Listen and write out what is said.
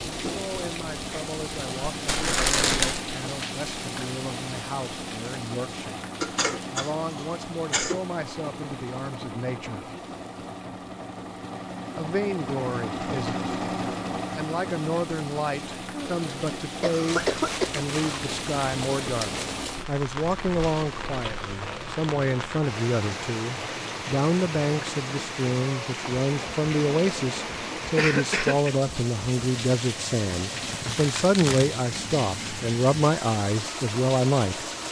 in my trouble as I walk down the paneled vestibule of my house here in Yorkshire. I longed once more to throw myself into the arms of nature. A vainglory, isn't it? And like a northern light, comes but to fade and leave the sky more dark. I was walking along quietly, some way in front of the other two, down the banks of the stream which runs from the oasis till it is swallowed up in the hungry desert sand, when suddenly I stopped and rubbed my eyes as well I might,